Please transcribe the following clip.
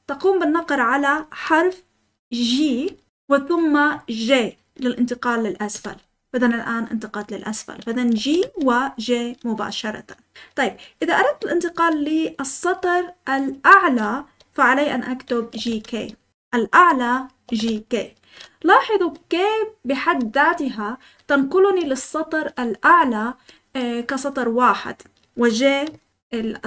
تقوم بالنقر على حرف جي وثم جي للانتقال للأسفل. فإذا الآن انتقلت للأسفل، فإذا جي وجي مباشرة. طيب إذا أردت الانتقال للسطر الأعلى فعلي أن أكتب جي كي، الأعلى جي كي. لاحظوا كي بحد ذاتها تنقلني للسطر الأعلى كسطر واحد، وجي